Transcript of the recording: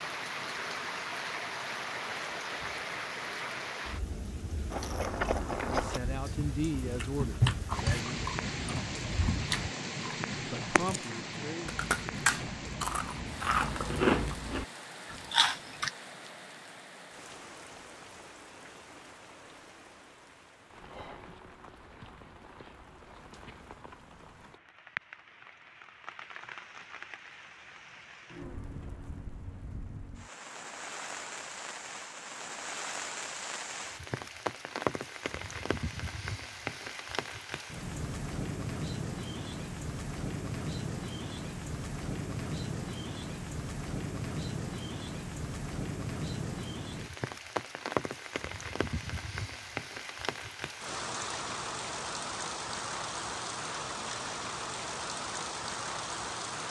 Set out indeed as ordered. But promptly